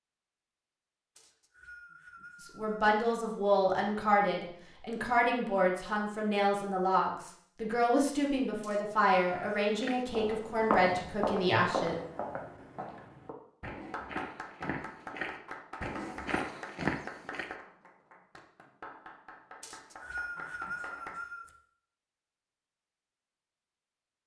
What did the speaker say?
Were bundles of wool uncarded, and carding boards hung from nails in the logs. The girl was stooping before the fire, arranging a cake of cornbread to cook in the ashes.